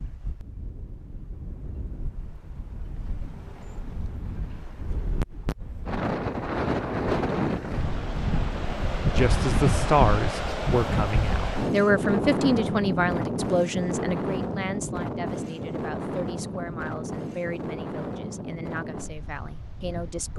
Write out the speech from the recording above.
Just as the stars were coming out. There were from 15 to 20 violent explosions, and a great landslide devastated about 30 square miles and buried many villages in the Nagase Valley. Volcano dispersed.